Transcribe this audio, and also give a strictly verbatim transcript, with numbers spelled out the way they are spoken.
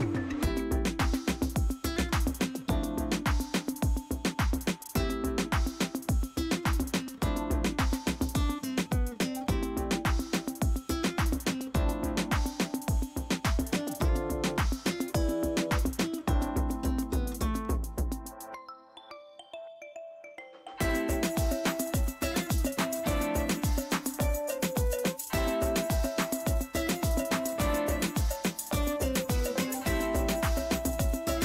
(no speech)